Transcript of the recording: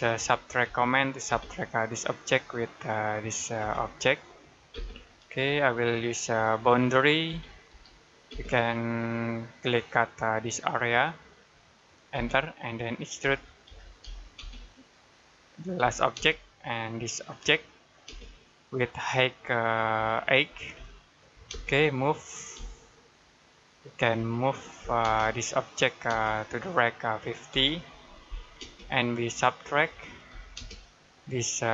the subtract command to subtract this object with this object. Okay, I will use boundary. You can click at this area, enter, and then extrude the last object and this object with height 8. Okay, move. You can move this object to the right 50, and we subtract this